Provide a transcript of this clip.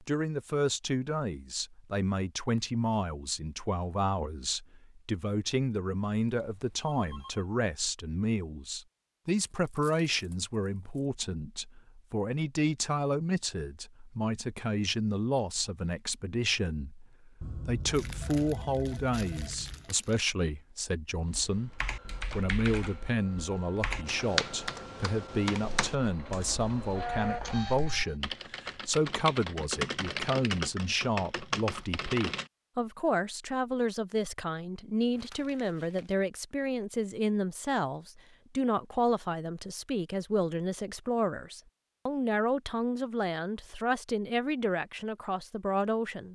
During the first 2 days, they made 20 miles in 12 hours, devoting the remainder of the time to rest and meals. These preparations were important, for any detail omitted might occasion the loss of an expedition. They took 4 whole days, especially, said Johnson, when a meal depends on a lucky shot, to have been upturned by some volcanic convulsion. So covered was it with cones and sharp, lofty peaks. Of course, travellers of this kind need to remember that their experiences in themselves do not qualify them to speak as wilderness explorers. Long, narrow tongues of land thrust in every direction across the broad ocean.